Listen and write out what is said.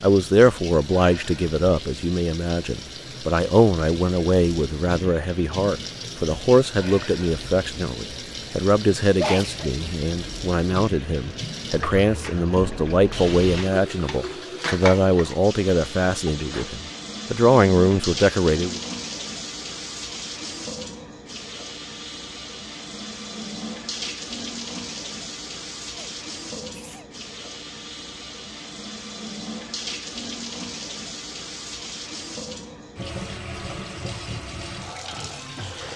I was therefore obliged to give it up, as you may imagine, but I own I went away with rather a heavy heart, for the horse had looked at me affectionately, had rubbed his head against me, and, when I mounted him, had pranced in the most delightful way imaginable, so that I was altogether fascinated with him. The drawing rooms were decorated